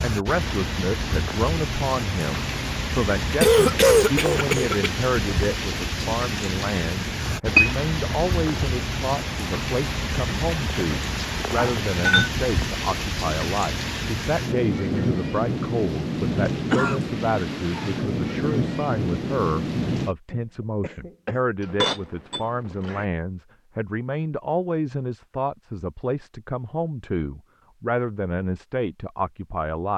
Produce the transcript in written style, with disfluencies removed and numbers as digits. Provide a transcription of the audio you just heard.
and the restlessness had grown upon him, so that Jesse, even when he had inherited it with its farms and land, had remained always in his thoughts as a place to come home to, rather than an estate to occupy a life. He sat gazing into the bright coals with that stillness of attitude which was the surest sign with her of tense emotion. Inherited it with its farms and lands, had remained always in his thoughts as a place to come home to, rather than an estate to occupy a life.